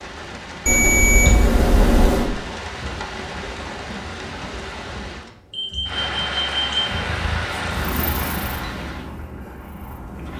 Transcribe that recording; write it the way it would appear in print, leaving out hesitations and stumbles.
(no speech)